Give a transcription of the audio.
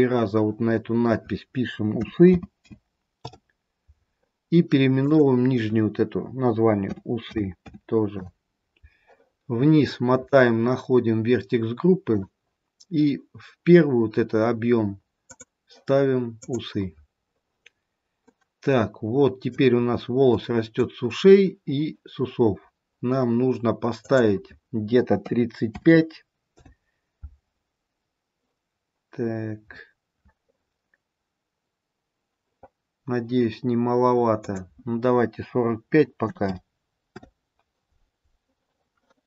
3 раза вот на эту надпись пишем усы. И переименовываем нижнюю вот эту название усы тоже. Вниз мотаем, находим вертекс группы. И в первый вот этот объем ставим усы. Так, вот теперь у нас волос растет с ушей и с усов. Нам нужно поставить где-то 35. Так. Надеюсь, не маловато. Ну давайте 45 пока.